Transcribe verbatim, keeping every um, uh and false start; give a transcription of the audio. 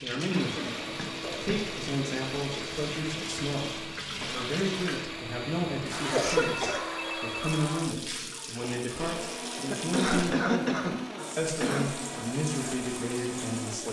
There are many of them. Take as an example the pleasures of smell. They are very good and have no antecedent service. They come in a moment, and when they depart, there is no thing to help them, as to them, miserably degraded and enslaved.